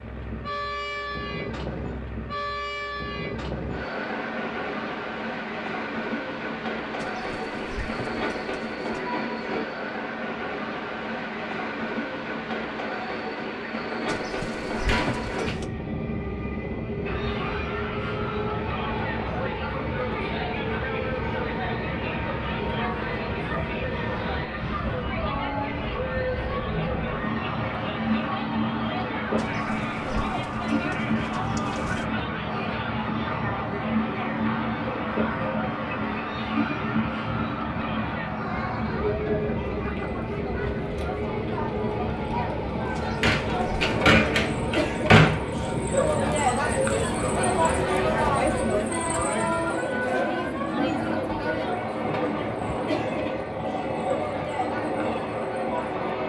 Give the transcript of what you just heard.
(no speech)